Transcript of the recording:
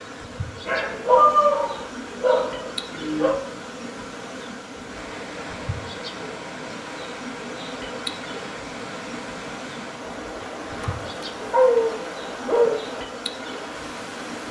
(no speech)